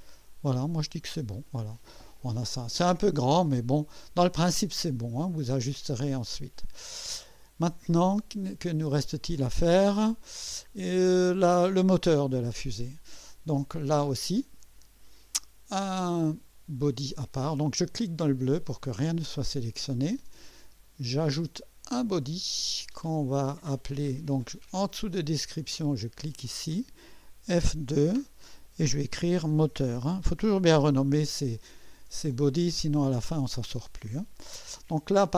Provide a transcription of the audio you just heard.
Voilà, moi je dis que c'est bon. Voilà, on a ça. C'est un peu grand, mais bon, dans le principe c'est bon, hein, vous ajusterez ensuite. Maintenant, que nous reste-t-il à faire? Le moteur de la fusée. Donc là aussi, un body à part. Donc je clique dans le bleu pour que rien ne soit sélectionné. J'ajoute un body qu'on va appeler, donc en dessous de description, je clique ici, F2, et je vais écrire moteur. Il faut toujours bien renommer ces bodies, sinon à la fin on ne s'en sort plus. Donc là,